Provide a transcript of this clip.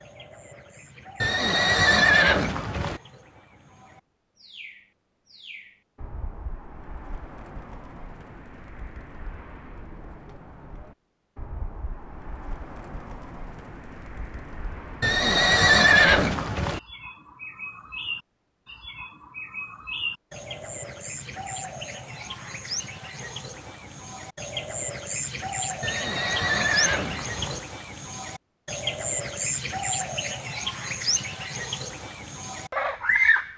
(no speech)